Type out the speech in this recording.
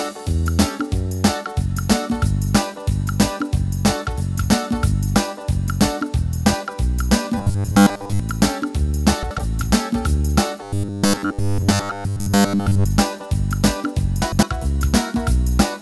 (no speech)